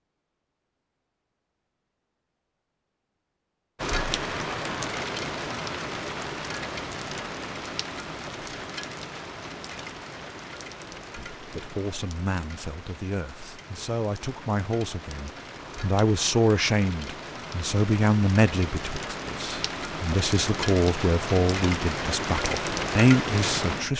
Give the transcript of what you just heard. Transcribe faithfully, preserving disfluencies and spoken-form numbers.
But horse and man fell to the earth, and so I took my horse again, and I was sore ashamed, and so began the medley betwixt us. And this is the cause wherefore we did this battle. Name is Sir Tristram